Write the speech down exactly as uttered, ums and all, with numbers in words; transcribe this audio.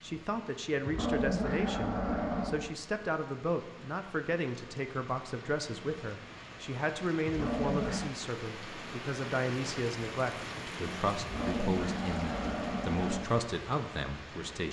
She thought that she had reached her destination, so she stepped out of the boat, not forgetting to take her box of dresses with her. She had to remain in the form of a sea serpent because of Dionysia's neglect. The trust reposed in the most trusted of them were stationed